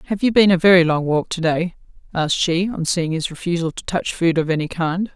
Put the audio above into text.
"Have you been a very long walk today?" asked she, on seeing his refusal to touch food of any kind.